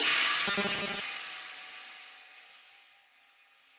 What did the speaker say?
(no speech)